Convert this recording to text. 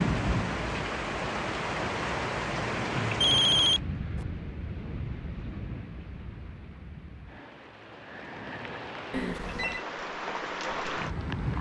(no speech)